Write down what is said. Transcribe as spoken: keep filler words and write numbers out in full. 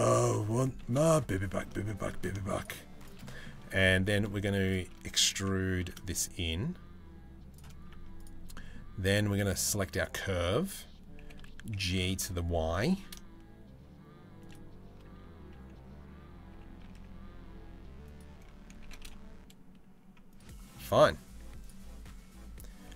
Oh, one, no, baby back, baby back, baby back. And then we're going to extrude this in. Then we're going to select our curve, G to the Y. Fine.